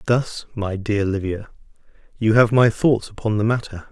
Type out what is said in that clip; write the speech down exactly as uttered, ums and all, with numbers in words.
Thus, my dear Livia, you have my thoughts upon the matter.